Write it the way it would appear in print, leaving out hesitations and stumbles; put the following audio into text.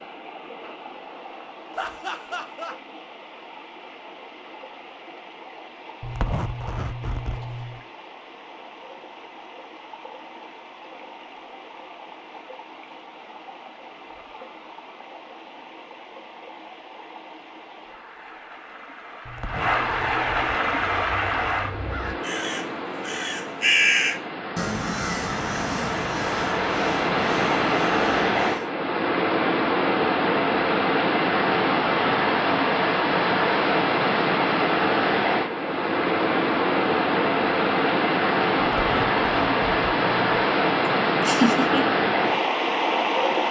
(no speech)